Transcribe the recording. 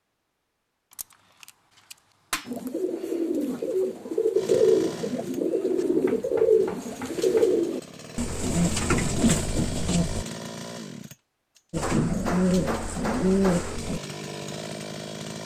(no speech)